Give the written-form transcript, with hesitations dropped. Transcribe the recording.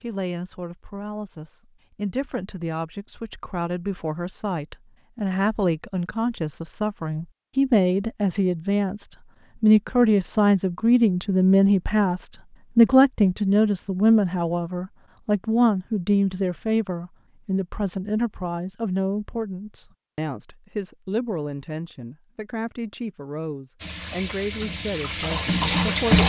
She lay in a sort of paralysis, indifferent to the objects which crowded before her sight, and happily unconscious of suffering. He made, as he advanced, many courteous signs of greeting to the men he passed, neglecting to notice the women, however, like one who deemed their favor, in the present enterprise, of no importance. Announced his liberal intention, the crafty chief arose and gravely said his blessing before the